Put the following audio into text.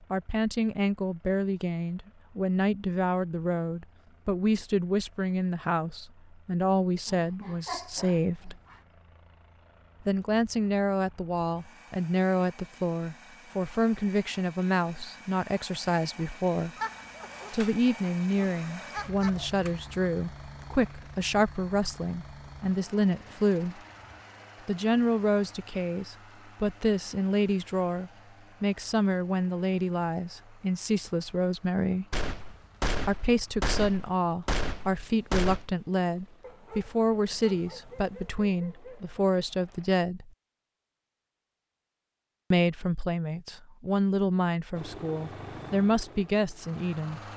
Our panting ankle barely gained, when night devoured the road, but we stood whispering in the house, and all we said was, "Saved." Then glancing narrow at the wall, and narrow at the floor, for firm conviction of a mouse not exercised before, till the evening nearing, one the shutters drew, quick, a sharper rustling, and this linnet flew. The general rose decays, but this in lady's drawer makes summer when the lady lies in ceaseless rosemary. Our pace took sudden awe, our feet reluctant led, before were cities, but between the forest of the dead. Made from playmates, one little mind from school, there must be guests in Eden.